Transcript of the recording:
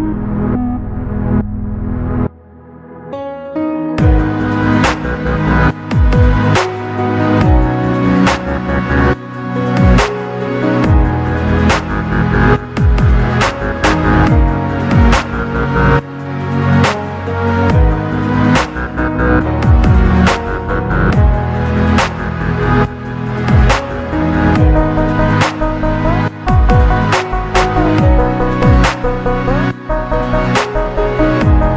(no speech)